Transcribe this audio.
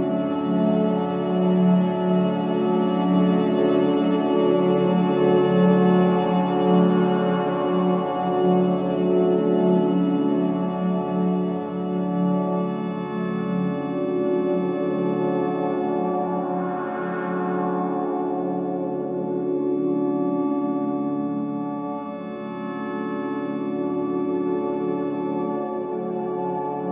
(no speech)